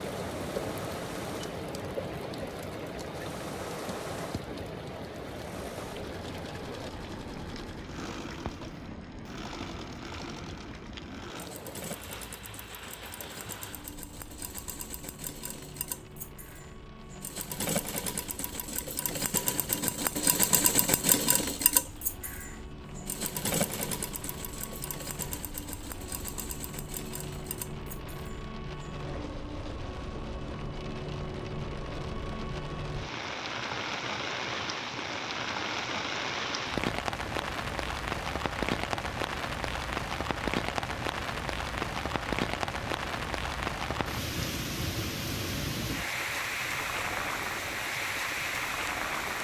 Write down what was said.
(no speech)